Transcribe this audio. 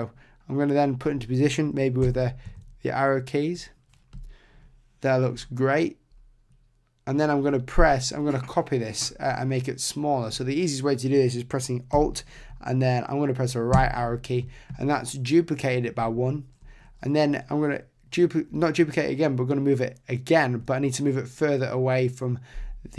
I'm going to then put into position, maybe with the arrow keys. That looks great. And then I'm going to copy this and make it smaller. So the easiest way to do this is pressing Alt, and then I'm going to press the right arrow key, and that's duplicated it by 1. And then I'm going to not duplicate it again, but I'm going to move it again, but I need to move it further away from